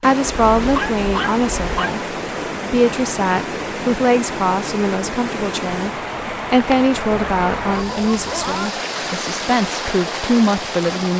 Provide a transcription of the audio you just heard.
At a sprawled limp lane on a sofa, Beatrice sat, with legs crossed in the most comfortable chair, and Fanny twirled about on a music stool. The suspense proved too much for little Uni.